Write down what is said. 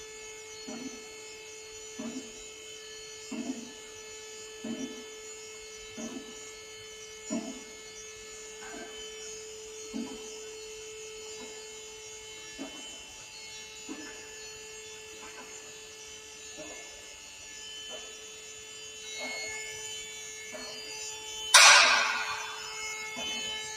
(no speech)